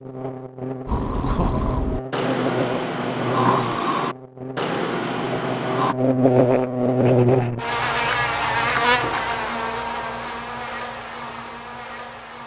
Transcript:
(no speech)